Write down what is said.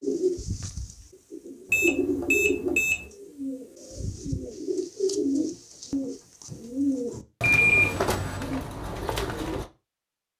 (no speech)